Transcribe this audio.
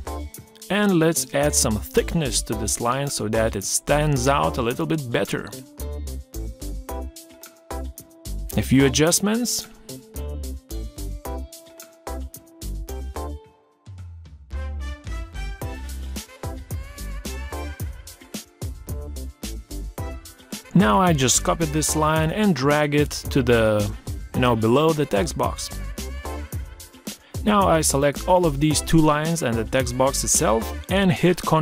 And let's add some thickness to this line so that it stands out a little bit better. A few adjustments. Now I just copied this line and drag it to the, below the text box. Now I select all of these two lines and the text box itself and hit Ctrl